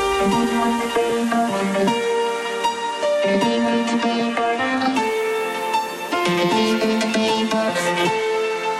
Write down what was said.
(no speech)